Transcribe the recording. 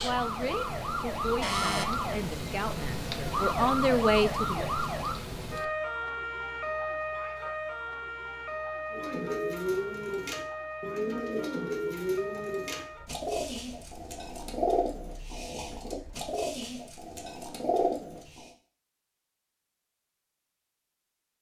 While Rick, his boyfriend, and the Scoutmaster were on their way to the earth.